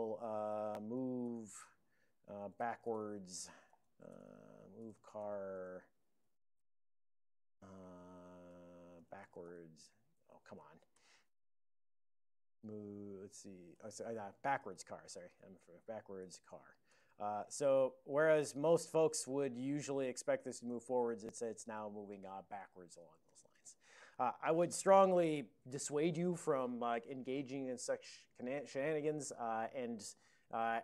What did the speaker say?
move backwards, move car backwards. Oh, come on. Move, let's see, backwards car, sorry, backwards car. So whereas most folks would usually expect this to move forwards, it's now moving backwards along those lines. I would strongly dissuade you from engaging in such shenanigans and